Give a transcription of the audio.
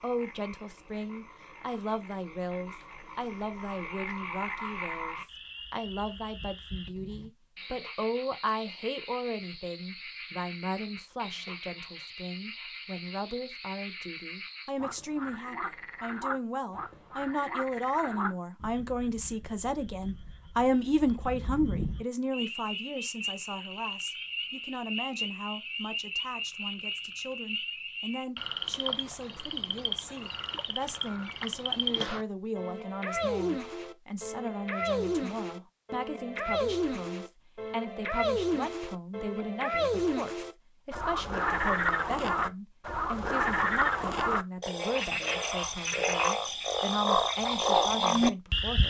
O gentle spring, I love thy rills, I love thy woody, rocky rills, I love thy budsome beauty, but oh, I hate o'er anything Thy mud and slush, O gentle spring, when rubbers are a duty. I am extremely happy. I am doing well. I am not ill at all any more. I am going to see Cosette again. I am even quite hungry. It is nearly 5 years since I saw her last. You cannot imagine how much attached one gets to children. And then she will be so pretty, you will see. The best thing is to let me repair the wheel like an honest man, and set out on your journey tomorrow. Magazines published poems, and if they published one poem, they would another, of course, especially if the poem were a better one, and Susan could not help feeling that they were better, poor poems of hers, than almost any she saw in print before her.